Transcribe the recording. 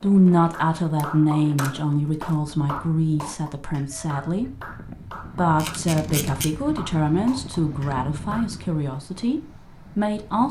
"Do not utter that name, which only recalls my grief," said the prince sadly. But Becafico, determined to gratify his curiosity, made all